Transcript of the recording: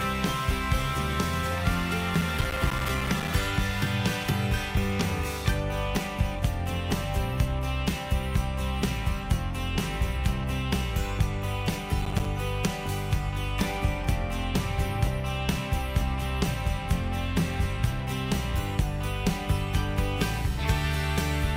(no speech)